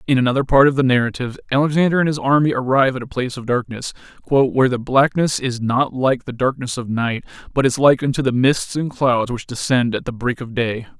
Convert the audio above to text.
In another part of the narrative, Alexander and his army arrive at a place of darkness, quote, where the blackness is not like the darkness of night, but is like unto the mists and clouds which descend at the break of day.